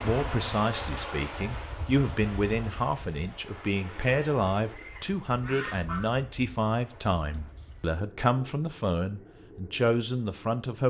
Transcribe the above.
More precisely speaking, you have been within half an inch of being paired alive 295 times. Had come from the phone and chosen the front of her